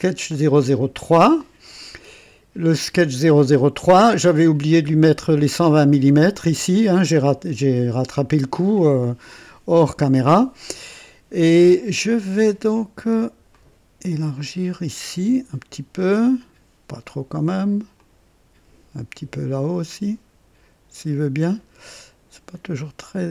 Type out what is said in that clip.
sketch 003. Le sketch 003, j'avais oublié de lui mettre les 120 mm ici, hein, j'ai rattrapé le coup hors caméra. Et je vais donc élargir ici un petit peu, pas trop quand même, un petit peu là-haut aussi, s'il veut bien. C'est pas toujours très